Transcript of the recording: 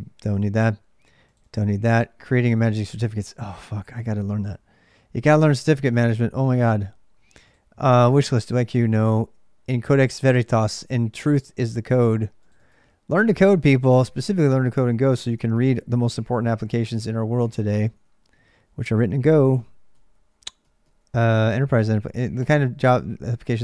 Don't need that. Don't need that. Creating and managing certificates. Oh, fuck. I got to learn that. You got to learn certificate management. Oh, my God. Wishlist. IQ. No. In Codex Veritas. In truth is the code. Learn to code, people. Specifically learn to code in Go so you can read the most important applications in our world today, which are written in Go. Enterprise. The kind of job applications